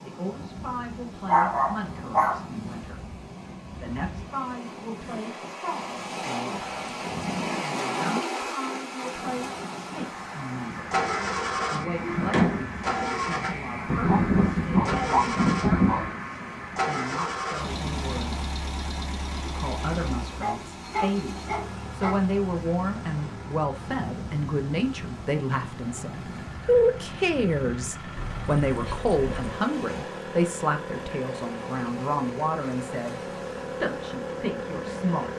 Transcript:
The oldest 5 will play Munchos in winter. The next 5 will play Frogs in winter. And the youngest 5 will play Snakes in winter. The way we like to play is to our purpose in and not so anywhere to call other muskrats babies. So when they were warm and well-fed and good-natured, they laughed and said, "Who cares?" When they were cold and hungry, they slapped their tails on the ground, drawn water, and said, "Don't you think you're smart